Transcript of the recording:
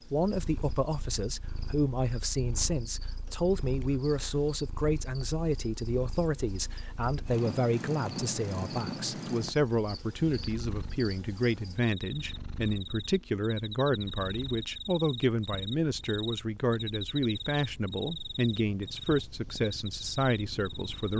One of the upper officers, whom I have seen since, told me we were a source of great anxiety to the authorities, and they were very glad to see our backs. With several opportunities of appearing to great advantage, and in particular at a garden party which, although given by a minister, was regarded as really fashionable, and gained its first success in society circles for the